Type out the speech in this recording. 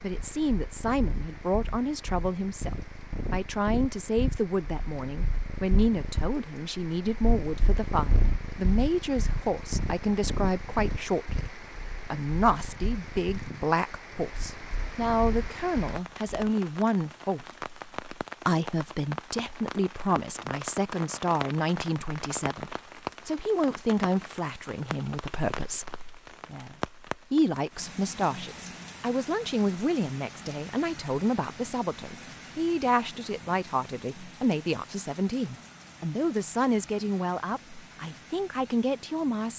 But it seemed that Simon had brought on his trouble himself by trying to save the wood that morning when Nina told him she needed more wood for the fire. The Major's horse I can describe quite shortly. A nasty, big, black horse. Now, the Colonel has only one fault. I have been definitely promised my second star in 1927, so he won't think I'm flattering him with a purpose. He likes moustaches. I was lunching with William next day, and I told him about the subaltern. He dashed at it lightheartedly and made the answer 17. And though the sun is getting well up, I think I can get to your mast